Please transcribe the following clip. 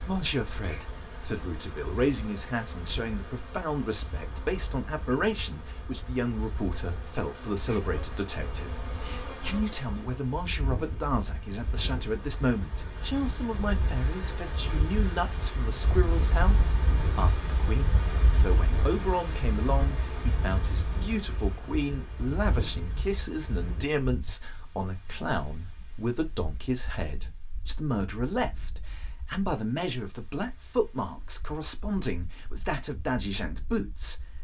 "Monsieur Fred," said Rouletabille, raising his hat and showing the profound respect based on admiration which the young reporter felt for the celebrated detective, "can you tell me whether Monsieur Robert Darzac is at the chateau at this moment?" "Shall some of my fairies fetch you new nuts from the squirrel's house?" asked the Queen. So when Oberon came along, he found his beautiful Queen lavishing kisses and endearments on a clown with a donkey's head, which the murderer left, and by the measure of the black footmarks corresponding with that of Daddy Jacques's boots,